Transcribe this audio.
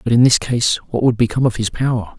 But in this case, what would become of his power?